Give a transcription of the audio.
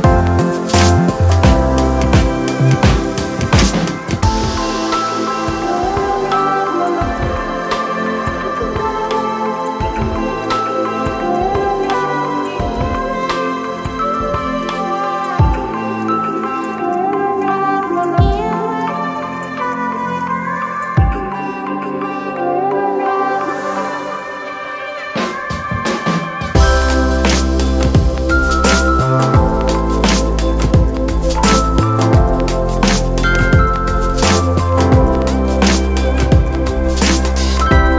(no speech)